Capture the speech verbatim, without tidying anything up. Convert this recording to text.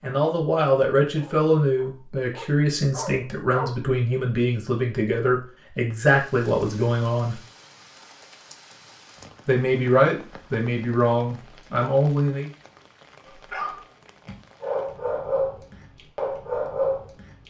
And all the while that wretched fellow knew, by a curious instinct that runs between human beings living together, exactly what was going on. They may be right, they may be wrong. I'm only the...